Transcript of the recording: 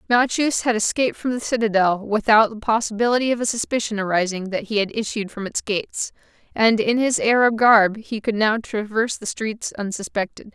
Malchus had escaped from the citadel without the possibility of a suspicion arising that he had issued from its gates, and in his Arab garb he could now traverse the streets unsuspected.